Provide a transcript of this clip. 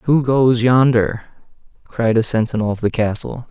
"Who goes yonder?" cried a sentinel of the castle.